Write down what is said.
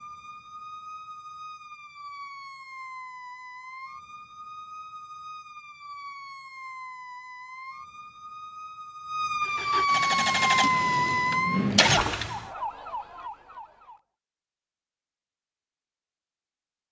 (no speech)